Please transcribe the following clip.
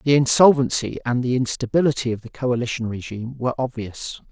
The insolvency and the instability of the coalition regime were obvious.